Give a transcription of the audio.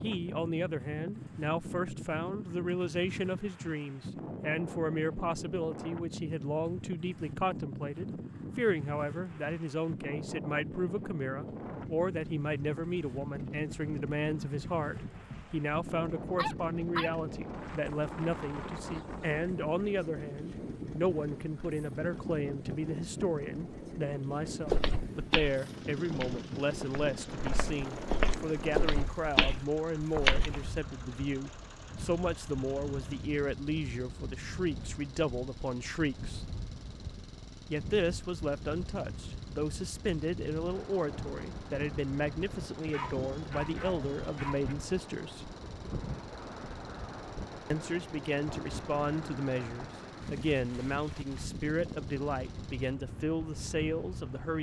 He, on the other hand, now first found the realization of his dreams, and for a mere possibility which he had long too deeply contemplated, fearing, however, that in his own case it might prove a chimera, or that he might never meet a woman answering the demands of his heart, he now found a corresponding reality that left nothing to seek. And, on the other hand, no one can put in a better claim to be the historian than myself. But there, every moment, less and less could be seen, for the gathering crowd more and more intercepted the view. So much the more was the ear at leisure for the shrieks redoubled upon shrieks. Yet this was left untouched, though suspended in a little oratory that had been magnificently adorned by the elder of the maiden sisters. Dancers began to respond to the measures. Again, the mounting spirit of delight began to fill the sails of the hurried